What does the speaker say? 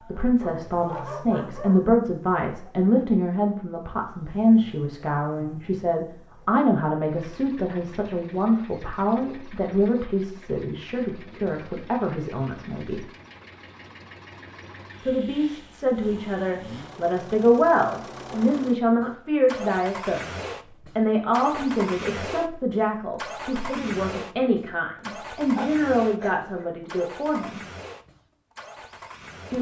The Princess thought of the snakes and the bird's advice, and lifting her head from the pots and pans she was scouring, she said, "I know how to make a soup that has such a wonderful power that whoever tastes it is sure to be cured, whatever his illness may be." So the beasts said to each other, "Let us dig a well, and then we shall not fear to die of thirst." And they all consented except the Jackal, who hated work of any kind, and generally got somebody to do it for him.